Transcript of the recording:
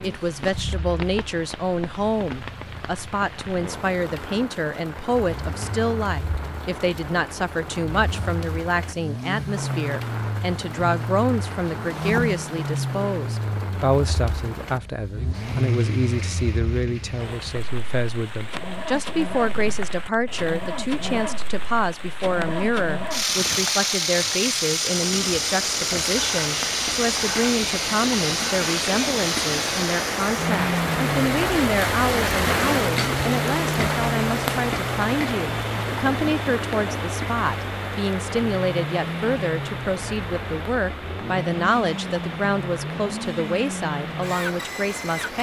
It was vegetable nature's own home, a spot to inspire the painter and poet of still life, if they did not suffer too much from the relaxing atmosphere, and to draw groans from the gregariously disposed. Bowers started after Evans, and it was easy to see the really terrible state of affairs with them. Just before Grace's departure, the two chanced to pause before a mirror, which reflected their faces in immediate juxtaposition, so as to bring into prominence their resemblances and their contrasts. I've been waiting there hours and hours, and at last I thought I must try to find you. Accompanied her towards the spot, being stimulated yet further to proceed with the work by the knowledge that the ground was close to the wayside along which Grace must pass.